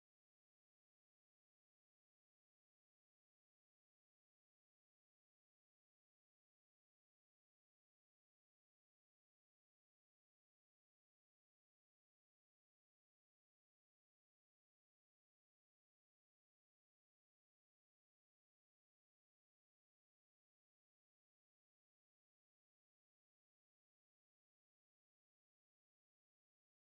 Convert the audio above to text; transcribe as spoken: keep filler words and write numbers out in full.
(no speech)